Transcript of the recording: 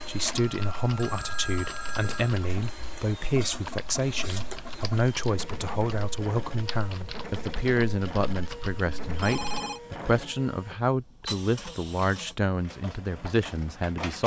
She stood in a humble attitude, and Emmeline, though pierced with vexation, had no choice but to hold out a welcoming hand. As the piers and abutments progressed in height, the question of how to lift the large stones into their positions had to be solved.